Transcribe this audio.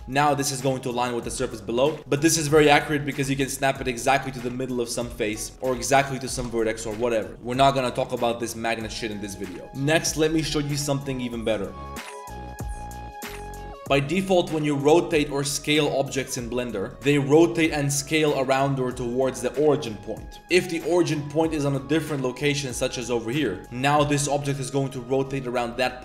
Now this is going to align with the surface below, but this is very accurate because you can snap it exactly to the middle of some face or exactly to some vertex or whatever. We're not gonna talk about this magnet shit in this video. Next, let me show you something even better. By default, when you rotate or scale objects in Blender, they rotate and scale around or towards the origin point. If the origin point is on a different location, such as over here, now this object is going to rotate around that